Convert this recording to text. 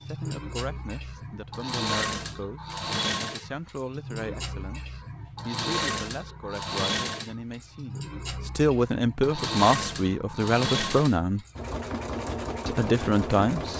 setting up correctness that Conrad Mauss posed as a central literary excellence, he is really a less correct writer than he may seem, still with an imperfect mastery of the relative pronoun. At different times,